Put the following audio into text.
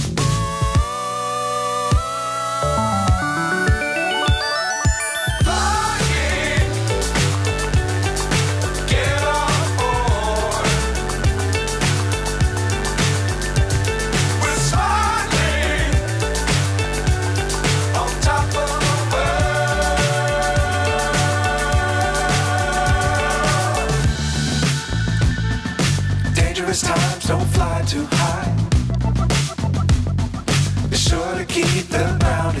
Times don't fly too high. Be sure to keep the ground